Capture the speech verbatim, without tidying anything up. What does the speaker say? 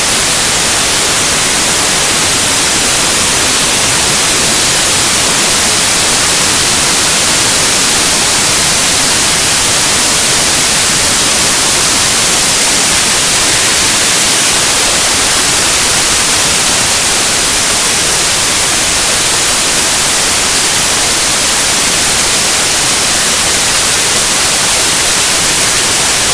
(no speech)